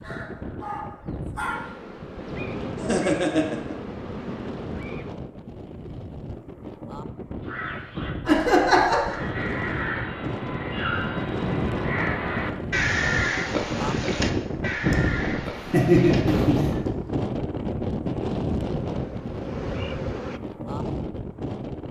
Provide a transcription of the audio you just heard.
(no speech)